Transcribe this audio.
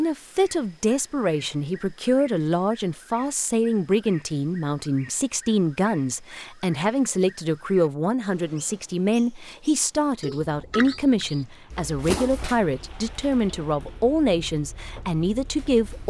In a fit of desperation, he procured a large and fast-sailing brigantine mounting 16 guns, and having selected a crew of 160 men, he started without any commission as a regular pirate determined to rob all nations and neither to give